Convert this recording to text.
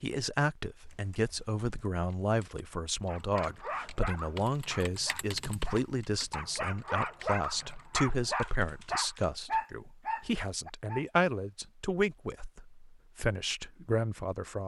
He is active and gets over the ground lively for a small dog, but in a long chase is completely distanced and outclassed, to his apparent disgust. He hasn't any eyelids to wink with, finished Grandfather Frog.